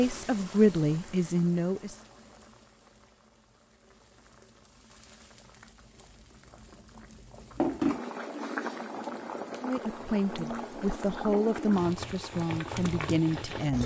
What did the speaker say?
The face of Gridley is in no acquainted with the whole of the monstrous wrong from beginning to end.